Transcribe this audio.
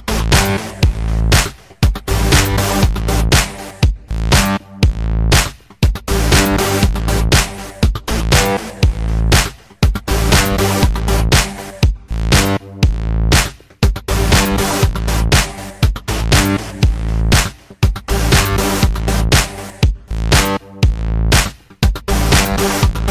(no speech)